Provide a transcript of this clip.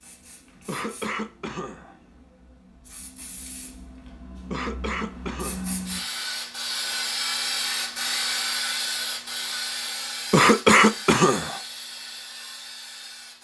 (no speech)